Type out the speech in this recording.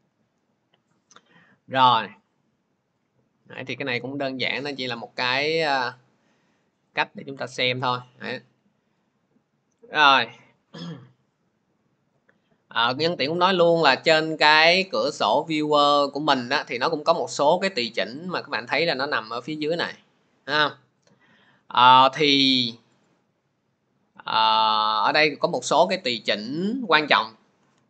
Rồi. Đấy, thì cái này cũng đơn giản, nó chỉ là một cái cách để chúng ta xem thôi. Đấy. Rồi. Nhân Tiện cũng nói luôn là trên cái cửa sổ viewer của mình á, thì nó cũng có một số cái tùy chỉnh mà các bạn thấy là nó nằm ở phía dưới này. Ở đây có một số cái tùy chỉnh quan trọng.